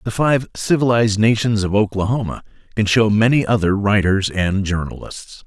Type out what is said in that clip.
the 5 civilized nations of Oklahoma can show many other writers and journalists.